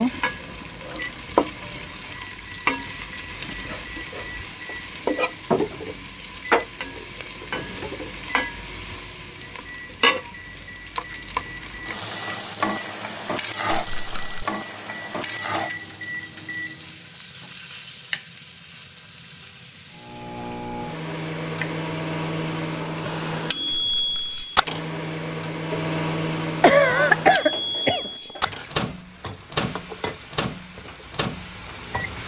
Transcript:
(no speech)